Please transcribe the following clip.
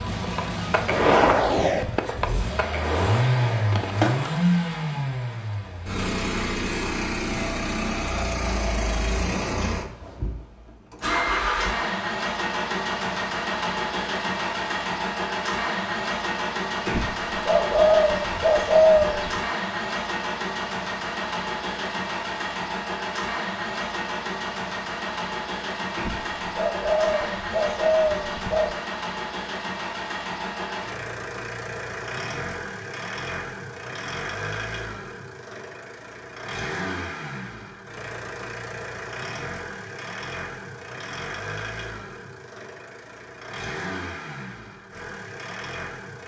(no speech)